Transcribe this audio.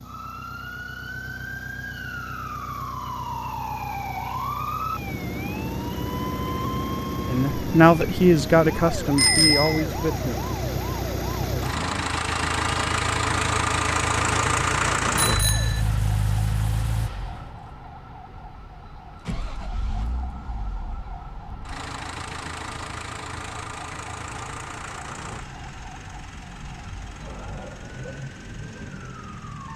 And now that he has got accustomed to be always with me.